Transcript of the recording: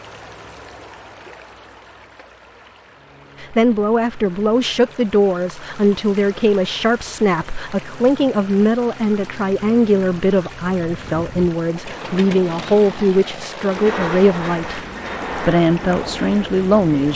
Then blow after blow shook the doors until there came a sharp snap, a clinking of metal, and a triangular bit of iron fell inwards, leaving a hole through which struggled a ray of light. But Anne felt strangely lonely as